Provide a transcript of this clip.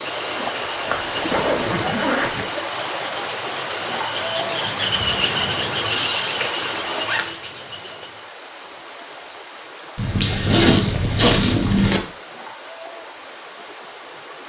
(no speech)